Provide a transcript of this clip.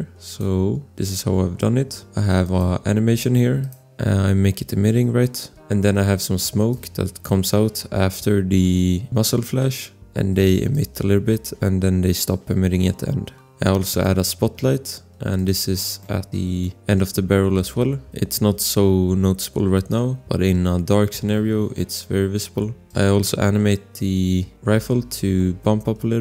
So this is how I've done it. I have an animation here. I make it emitting, right? And then I have some smoke that comes out after the muzzle flash, and they emit a little bit and then they stop emitting at the end. I also add a spotlight, and this is at the end of the barrel as well. It's not so noticeable right now, but in a dark scenario it's very visible. I also animate the rifle to bump up a little.